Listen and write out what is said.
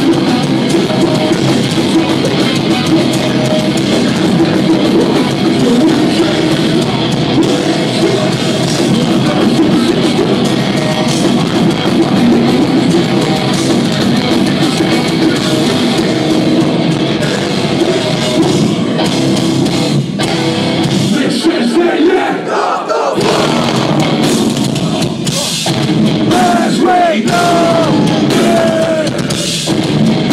(no speech)